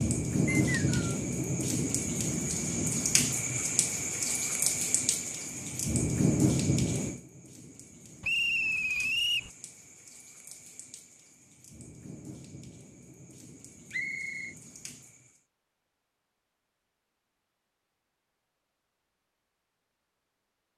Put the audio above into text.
(no speech)